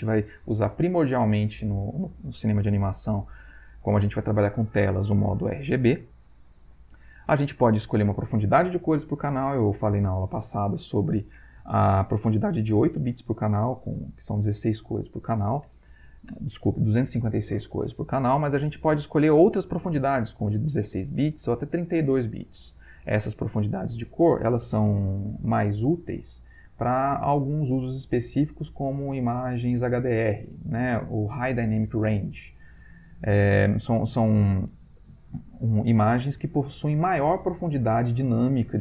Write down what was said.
vai usar primordialmente no cinema de animação, como a gente vai trabalhar com telas, o modo RGB. A gente pode escolher uma profundidade de cores por canal. Eu falei na aula passada sobre a profundidade de 8 bits por canal, que são 16 cores por canal. Desculpe, 256 cores por canal, mas a gente pode escolher outras profundidades, como de 16 bits ou até 32 bits. Essas profundidades de cor, elas são mais úteis para alguns usos específicos, como imagens HDR, né, o High Dynamic Range. São imagens que possuem maior profundidade dinâmica